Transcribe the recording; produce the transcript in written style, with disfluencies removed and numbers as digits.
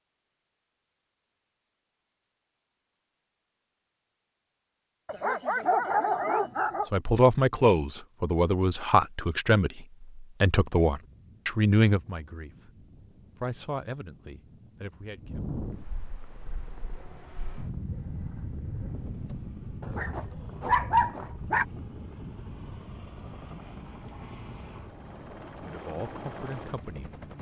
So I pulled off my clothes, for the weather was hot to extremity, and took the water, renewing of my grief. For I saw evidently that if we had kept... all comfort and company